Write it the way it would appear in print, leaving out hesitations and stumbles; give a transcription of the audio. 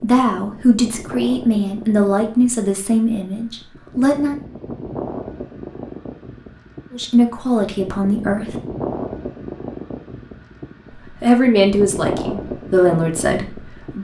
Thou, who didst create man in the likeness of the same image, let not inequality upon the earth. Every man to his liking, the landlord said.